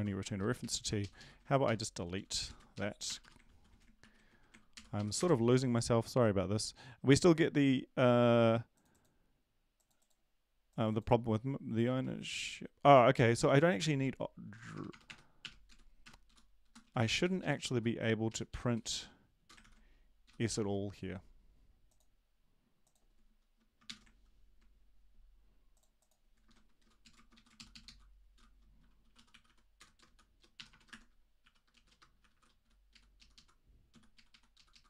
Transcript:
only return a reference to T. How about I just delete that? I'm sort of losing myself. Sorry about this. We still get the problem with the ownership. Oh, okay. So I don't actually need. I shouldn't actually be able to print S at all here.